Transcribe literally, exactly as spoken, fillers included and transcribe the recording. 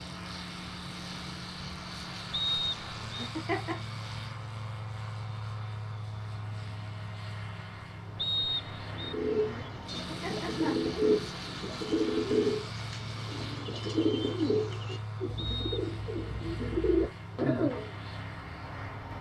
(no speech)